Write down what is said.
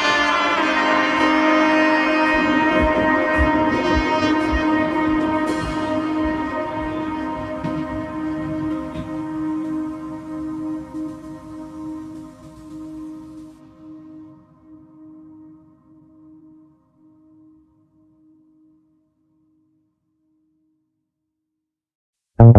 (no speech)